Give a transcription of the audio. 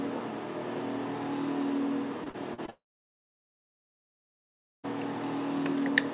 (no speech)